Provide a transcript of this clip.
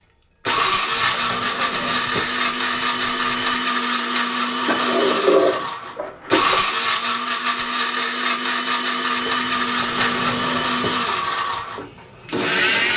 (no speech)